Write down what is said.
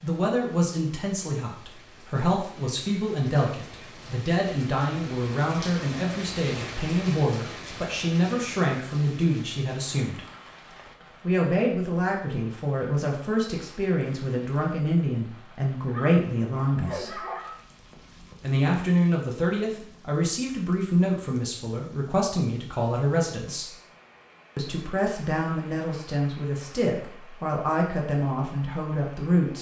The weather was intensely hot. Her health was feeble and delicate. The dead and dying were around her in every stage of pain and horror, but she never shrank from the duty she had assumed. We obeyed with alacrity, for it was our first experience with a drunken Indian, and greatly alarmed us. In the afternoon of the 30th, I received a brief note from Miss Fuller requesting me to call at her residence. It was to press down the nettle stems with a stick, while I cut them off and hoed up the roots.